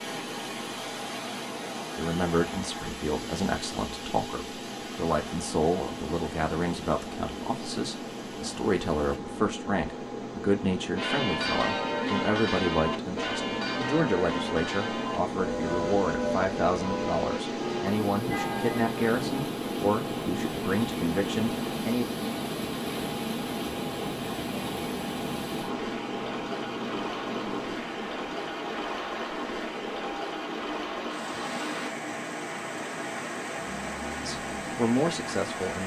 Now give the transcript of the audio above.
He remembered Miss Springfield as an excellent talker, the life and soul of the little gatherings about the county offices, a storyteller of the first rank, a good-natured, friendly fellow whom everybody liked and trusted. The Georgia legislature offered a reward of $5,000 to anyone who should kidnap Garrison or who should bring to conviction any... were more successful in